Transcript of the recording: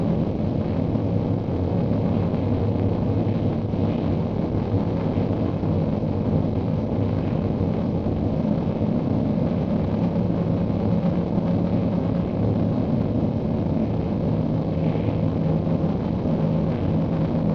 (no speech)